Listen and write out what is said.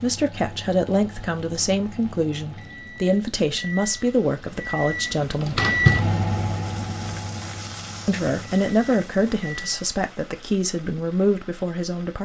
Mr. Ketch had at length come to the same conclusion: the invitation must be the work of the college gentlemen; and it never occurred to him to suspect that the keys had been removed before his own departure.